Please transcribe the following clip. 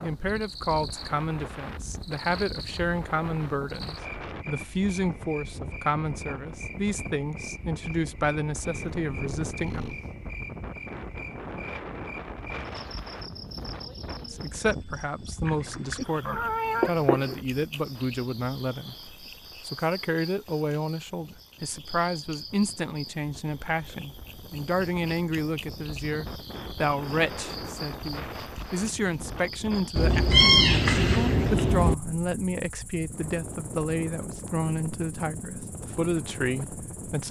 Imperative call to common defense, the habit of sharing common burdens, the fusing force of common service, these things introduced by the necessity of resisting except perhaps the most discordant. Kata wanted to eat it, but Guja would not let him. So Kata carried it away on his shoulder. His surprise was instantly changed in a passion, and darting an angry look at the vizier, "Thou wretch," said he, "is this your inspection into the actions of my people? Withdraw, and let me expiate the death of the lady that was thrown into the Tigris." At the foot of the tree,